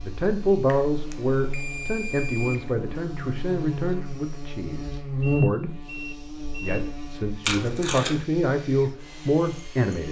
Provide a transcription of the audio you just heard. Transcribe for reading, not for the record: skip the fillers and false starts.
The 10 full bottles were 10 empty ones by the time Truchen returned with the cheese. Poured. Yet, since you have been talking to me, I feel more animated.